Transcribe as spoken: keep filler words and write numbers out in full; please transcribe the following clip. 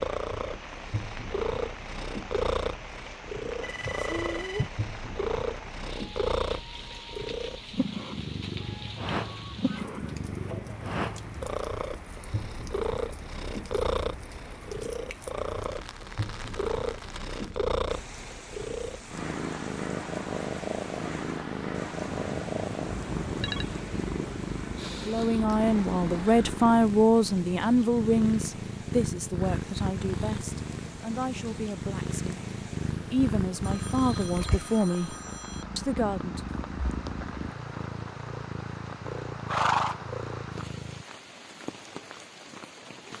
Glowing iron while the red fire roars and the anvil rings, this is the work that I do best, and I shall be a blacksmith, even as my father was before me. To the garden.